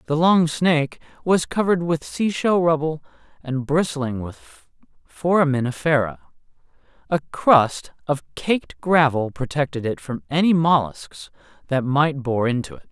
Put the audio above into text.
The long snake was covered with seashell rubble and bristling with foraminifera. A crust of caked gravel protected it from any mollusks that might bore into it.